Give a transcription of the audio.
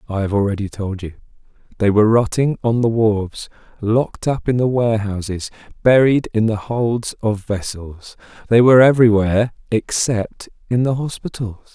I have already told you. They were rotting on the wharves, locked up in the warehouses, buried in the holds of vessels. They were everywhere except in the hospitals.